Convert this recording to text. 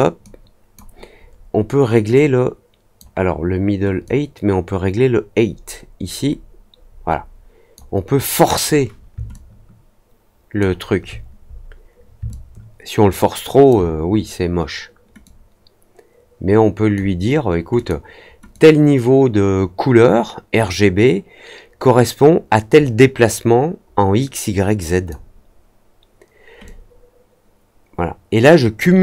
hop, on peut régler le, alors le middle 8, mais on peut régler le 8 ici. Voilà, on peut forcer le truc. Si on le force trop, oui, c'est moche. Mais on peut lui dire, écoute, tel niveau de couleur RGB correspond à tel déplacement en X, Y, Z. Voilà. Et là, je cumule